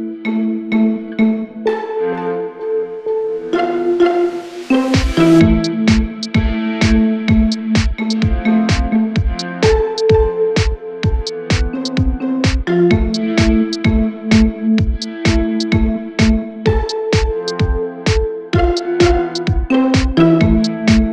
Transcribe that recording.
(no speech)